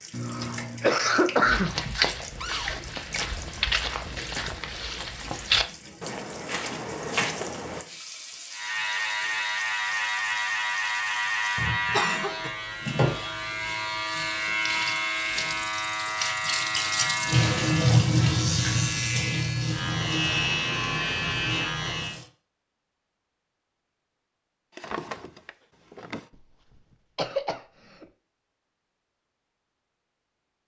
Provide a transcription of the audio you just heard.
(no speech)